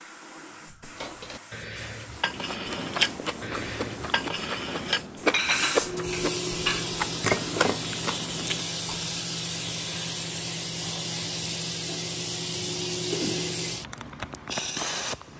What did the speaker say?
(no speech)